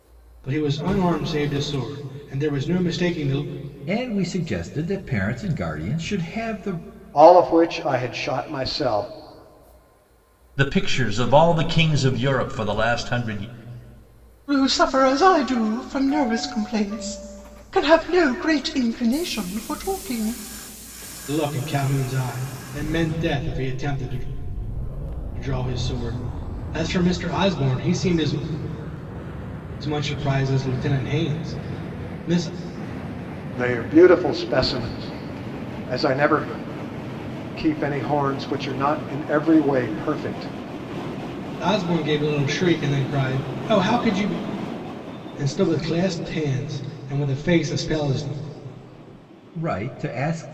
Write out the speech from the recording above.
But he was unarmed save his sword, and there was no mistaking the... And we suggested that parents and guardians should have the... All of which I had shot myself. The pictures of all the kings of Europe for the last 100 years. Who suffer as I do from nervous complaints, can have no great inclination for talking. The look in Calhoun's eye, it meant death if he attempted to draw his sword. As for Mr. Osborne, he seemed as much surprised as Lieutenant Haynes. They are beautiful specimens, as I never keep any horns which are not in every way perfect. Osborne gave a little shriek and then cried, "Oh, how could you?" And stood with clasped hands and with a face as pale as... Right, to ask